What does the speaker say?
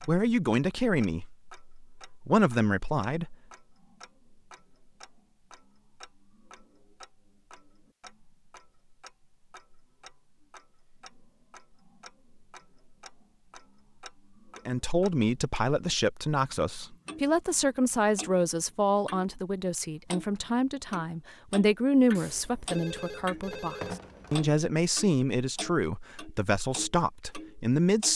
"Where are you going to carry me?" One of them replied, and told me to pilot the ship to Naxos. He let the circumcised roses fall onto the window seat, and from time to time, when they grew numerous, swept them into a cardboard box. Strange as it may seem, it is true. The vessel stopped in the midst